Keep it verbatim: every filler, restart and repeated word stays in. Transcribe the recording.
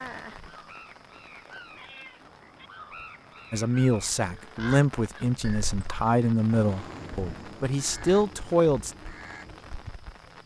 As a meal sack, limp with emptiness and tied in the middle. But he still toiled